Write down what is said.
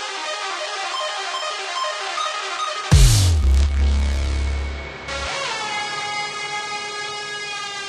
(no speech)